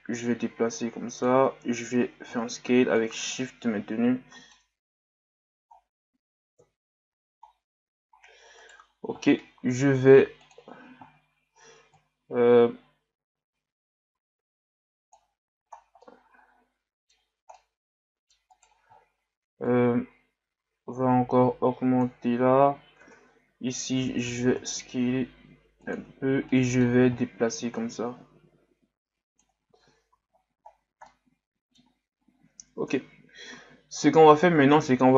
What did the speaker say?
je vais déplacer comme ça, je vais faire un scale avec shift maintenu. Ok, je vais on va encore augmenter là. Ici je vais scaler un peu et je vais déplacer comme ça. Ok, ce qu'on va faire maintenant, c'est qu'on va